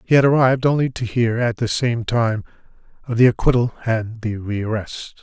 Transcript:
He had arrived only to hear at the same time of the acquittal and the rearrest.